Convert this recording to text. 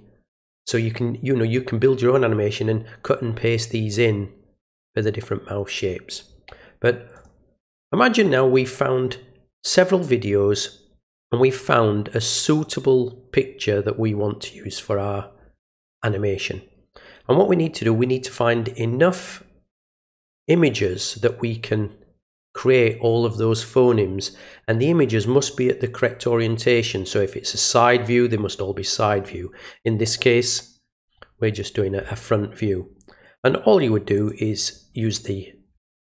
So you can build your own animation and cut and paste these in for the different mouth shapes. But imagine now we've found several videos and we've found a suitable picture that we want to use for our animation. And what we need to do, we need to find enough images that we can create all of those phonemes, and the images must be at the correct orientation. So if it's a side view, they must all be side view. In this case, we're just doing a front view. And all you would do is use the